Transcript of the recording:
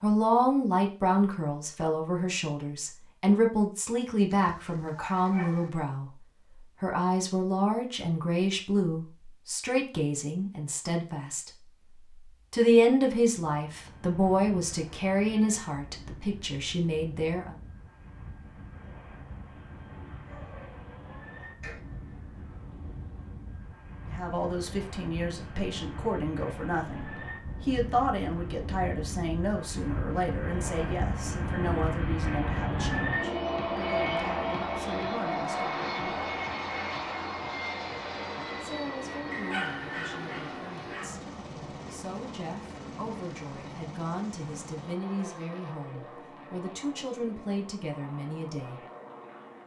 Her long, light brown curls fell over her shoulders and rippled sleekly back from her calm little brow. Her eyes were large and grayish-blue, straight-gazing and steadfast. To the end of his life, the boy was to carry in his heart the picture she made there. Have all those 15 years of patient courting go for nothing. He had thought Anne would get tired of saying no sooner or later and say yes, and for no other reason than to have a change. Sarah was very lonely because she had been convinced. So Jeff, overjoyed, had gone to his divinity's very home, where the two children played together many a day.